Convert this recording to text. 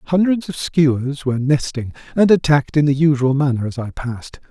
Hundreds of skuas were nesting and attacked in the usual manner as I passed,